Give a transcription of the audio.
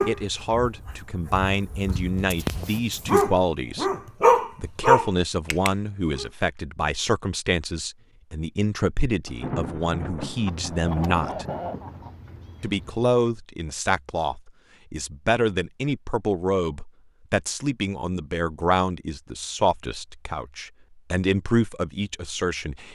It is hard to combine and unite these two qualities, the carefulness of one who is affected by circumstances and the intrepidity of one who heeds them not. To be clothed in sackcloth is better than any purple robe, that sleeping on the bare ground is the softest couch, and in proof of each assertion